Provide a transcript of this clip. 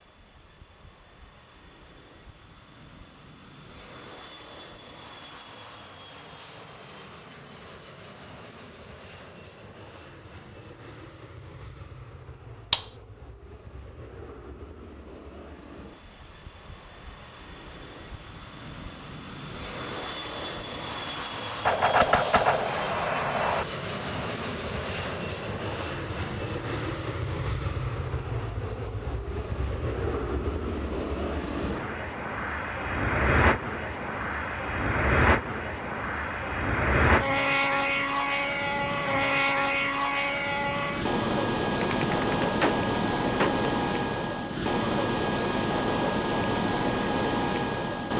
(no speech)